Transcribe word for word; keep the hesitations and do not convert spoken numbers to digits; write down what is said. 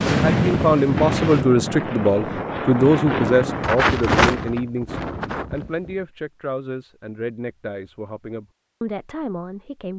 It has been found impossible to restrict the ball to those who possess off-the drink and evening suit, and plenty of check trousers and red neckties were hopping up. From that time on, he came